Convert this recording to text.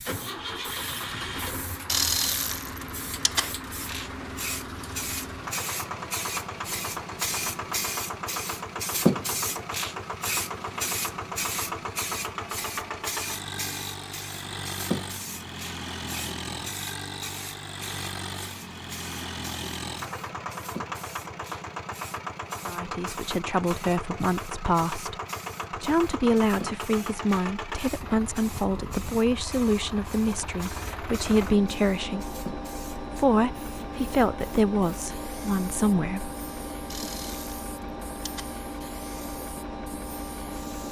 Which had troubled her for months past. Charmed to be allowed to free his mind, Ted at once unfolded the boyish solution of the mystery which he had been cherishing, for he felt that there was one somewhere.